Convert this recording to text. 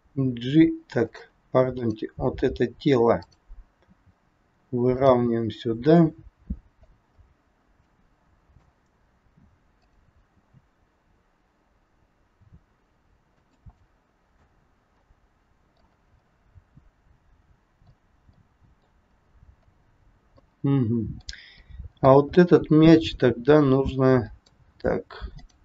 Так, пардонте, вот это тело выравниваем сюда. А вот этот мяч тогда нужно так